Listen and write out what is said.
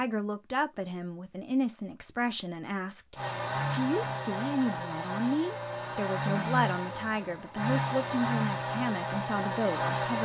Tiger looked up at him with an innocent expression and asked, "Do you see any blood on me?" There was no blood on the tiger, but the host looked into the next hammock and saw the boat all covered